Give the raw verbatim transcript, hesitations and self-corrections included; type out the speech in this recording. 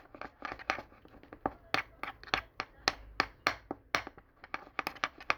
(no speech)